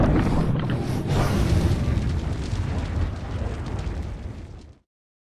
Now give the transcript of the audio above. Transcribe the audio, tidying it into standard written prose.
(no speech)